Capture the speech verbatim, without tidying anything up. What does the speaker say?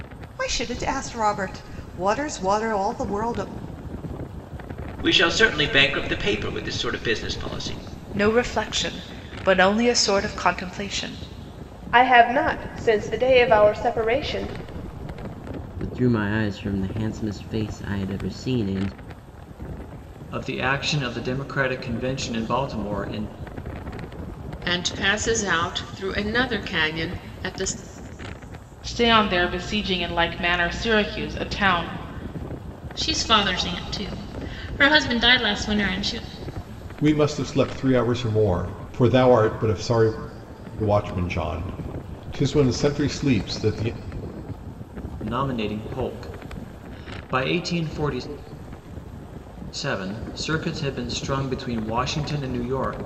Why should it? Asked Robert. Water's water all the world over. We shall certainly bankrupt the paper with this sort of business policy. No reflection, but only a sort of contemplation. I have not, since the day of our separation. Withdrew my eyes from the handsomest face I had ever seen, and of the action of the Democratic Convention in Baltimore, in and passes out through another canyon at the stay on there, besieging in like manner Syracuse, a town. She's father's aunt too. Her husband died last winter, and she we must have slept three hours or more, for thou art but a sorry watchman, John. 'Tis when the sentry sleeps that the nominating Polk. By eighteen forty-seven, circuits had been strung between Washington and New York.